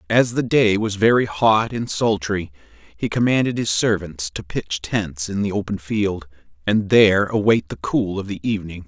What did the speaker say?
As the day was very hot and sultry, he commanded his servants to pitch tents in the open field, and there await the cool of the evening